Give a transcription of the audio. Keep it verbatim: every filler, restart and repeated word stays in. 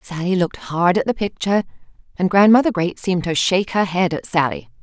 Sally looked hard at the picture, and Grandmother Great seemed to shake her head at Sally.